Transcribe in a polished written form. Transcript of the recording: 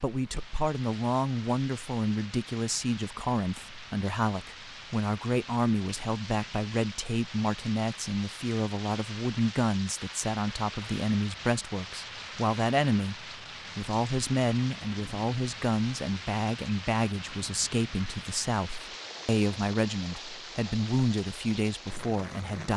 but we took part in the long, wonderful, and ridiculous siege of Corinth under Halleck, when our great army was held back by red tape, martinets, and the fear of a lot of wooden guns that sat on top of the enemy's breastworks, while that enemy, with all his men and with all his guns and baggage, was escaping to the south. A of my regiment had been wounded a few days before and had died.